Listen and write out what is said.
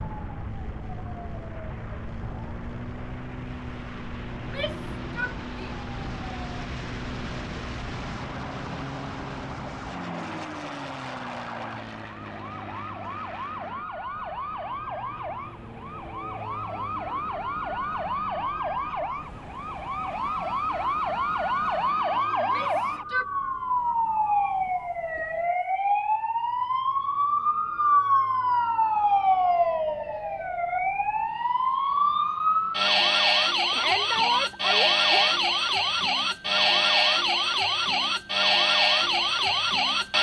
(no speech)